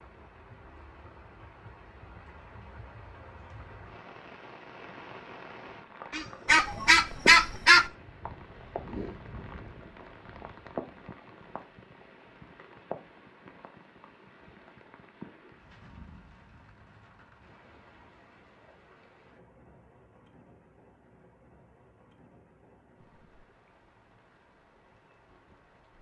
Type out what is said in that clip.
(no speech)